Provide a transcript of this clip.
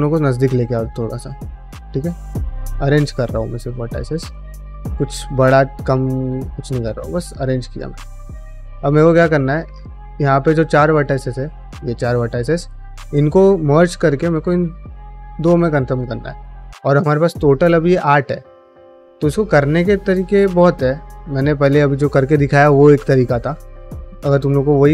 को नज़दीक लेके आओ थोड़ा सा, ठीक है। अरेंज कर रहा हूँ मैं सिर्फ वर्टाइसेस, कुछ बड़ा कम कुछ नहीं कर रहा हूँ, बस अरेंज किया मैं। अब मेरे को क्या करना है, यहाँ पे जो 4 वर्टाइसेस है, ये 4 वर्टाइसेस, इनको मर्ज करके मेरे को इन 2 में खत्म करना है। और हमारे पास टोटल अभी 8 है, तो इसको करने के तरीके बहुत है। मैंने पहले अभी जो करके दिखाया वो एक तरीका था, अगर तुम लोग को वही